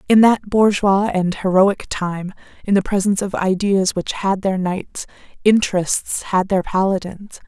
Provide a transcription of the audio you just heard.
In that bourgeois and heroic time, in the presence of ideas which had their knights, interests had their paladins,